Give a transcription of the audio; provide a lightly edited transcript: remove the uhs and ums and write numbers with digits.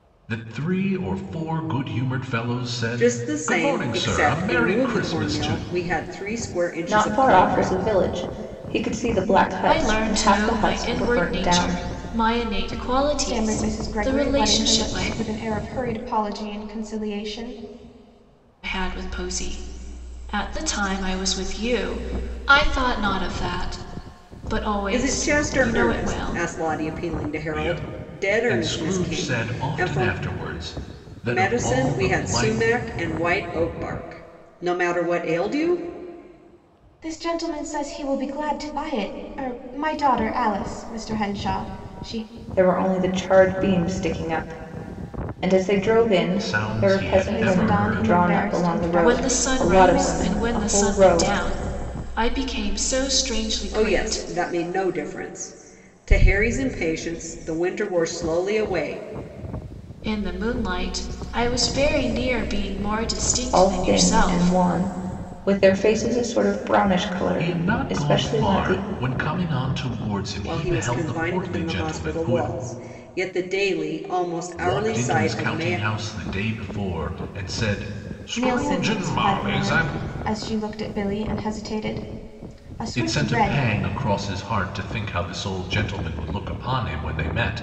The 3 or 4 good-humored fellows said, "Just the same, good morning, sir. A Merry Christmas to you." We had 3 square inches of concrete. Not far off was a village. He could see the black huts. I learned to know my inward nature, my innate qualities, the relationship with an air of hurried apology and conciliation I had with Posey. At the time I was with you, I thought not of that. But always, is it Chester you know it well. Asked Lottie, appealing to Harold. Yeah. Dead or Scrooge said often afterwards that medicine we had sumac and white oak bark. No matter what ailed you? This gentleman says he will be glad to buy it. My daughter, Alice, Mr. Henshaw. There were only the charred beams sticking up. And as they drove in, there were peasant women drawn up along the road. When the sun rose and when the sun went down, I became so strangely cramped. Oh yes, that made no difference. To Harry's impatience, the winter wore slowly away. In the moonlight, I was very near being more distinct than yourself. All thin and wan, with their faces a sort of brownish color, especially when coming on towards him, while he was confined in the hospital walls. Yet the daily, almost hourly sight of counting house the day before and said, "Scrooge and Marley's," as she looked at Billy and hesitated. It sent a pang across his heart to think how this old gentleman would look upon him when they met.